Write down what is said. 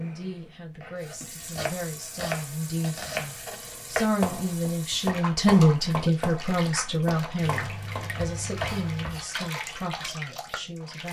indeed had the grace to be very strong indeed. Sorry even if she intended to give her promise to Ralph Henry, as a sick king in his stomach prophesied she was about.